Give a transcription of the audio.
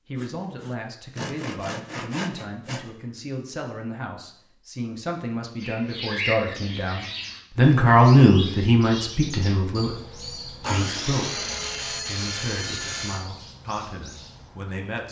He resolved at last to convey the body for the meantime into a concealed cellar in the house, seeing something must be done before his daughter came down. Then Karl knew that he might speak to him of Lilith, and he spoke, and was heard with a smile. Continent, when they met